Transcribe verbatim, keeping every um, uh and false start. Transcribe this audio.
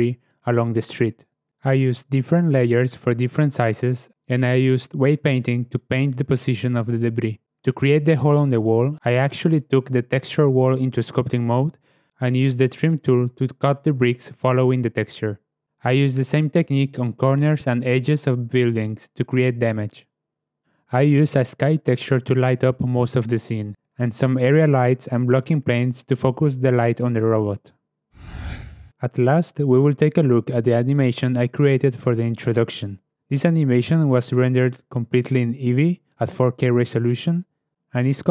along the street. I used different layers for different sizes, and I used weight painting to paint the position of the debris. To create the hole on the wall, I actually took the texture wall into sculpting mode and used the trim tool to cut the bricks following the texture. I used the same technique on corners and edges of buildings to create damage. I used a sky texture to light up most of the scene, and some area lights and blocking planes to focus the light on the robot. At last, we will take a look at the animation I created for the introduction. This animation was rendered completely in Eevee at four K resolution and is